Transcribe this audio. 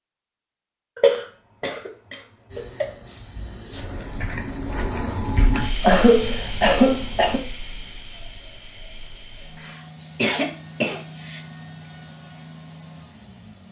(no speech)